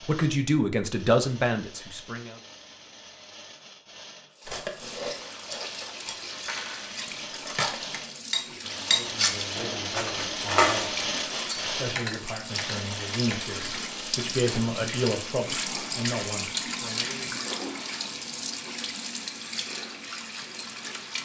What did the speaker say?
What could you do against a dozen bandits who spring out? Especially the department turning the lunatic, which gave him a deal of trouble, and no wonder.